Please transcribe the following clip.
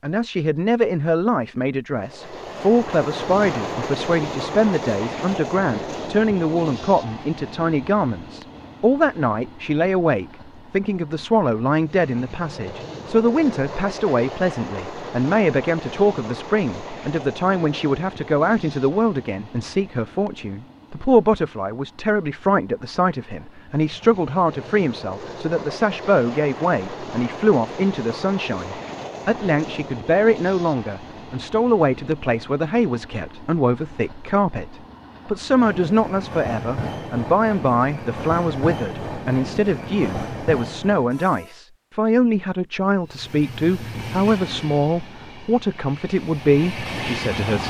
and as she had never in her life made a dress, 4 clever spiders were persuaded to spend the days underground, turning the wool and cotton into tiny garments. All that night she lay awake, thinking of the swallow lying dead in the passage. So the winter passed away pleasantly, and Maia began to talk of the spring, and of the time when she would have to go out into the world again and seek her fortune. The poor butterfly was terribly frightened at the sight of him, and he struggled hard to free himself, so that the sash bow gave way, and he flew off into the sunshine. At length she could bear it no longer, and stole away to the place where the hay was kept, and wove a thick carpet. But summer does not last forever, and by the flowers withered, and instead of dew there was snow and ice. If I only had a child to speak to, however small, what a comfort it would be, she said to herself.